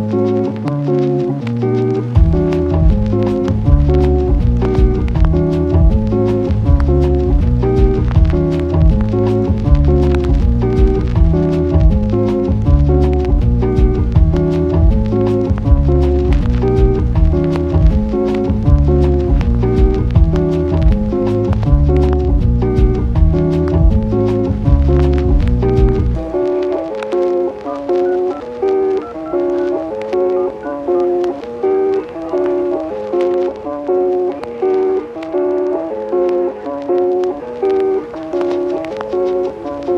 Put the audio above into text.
(no speech)